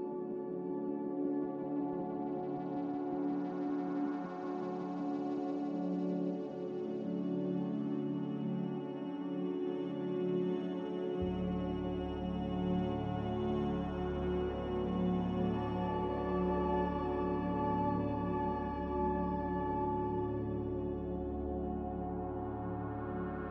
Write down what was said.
(no speech)